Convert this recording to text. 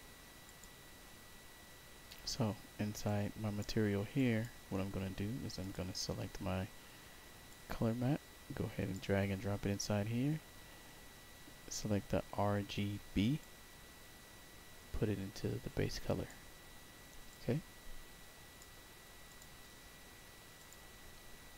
So inside my material here, what I'm going to do is I'm going to select my color map, go ahead and drag and drop it inside here, select the RGB, put it into the base color. Okay.